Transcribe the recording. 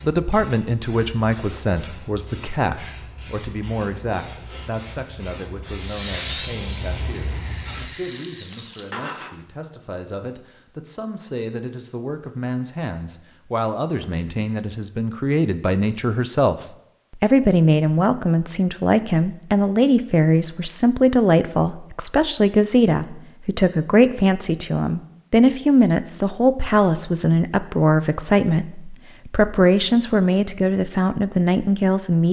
The department into which Mike was sent was the cash, or to be more exact, that section of it which was known as paying cashier. With good reason Mr. Annevsky testifies of it that some say that it is the work of man's hands, while others maintain that it has been created by nature herself. Everybody made him welcome and seemed to like him, and the lady fairies were simply delightful, especially Gazeta, who took a great fancy to him. In a few minutes the whole palace was in an uproar of excitement. Preparations were made to go to the Fountain of the Nightingales immediately.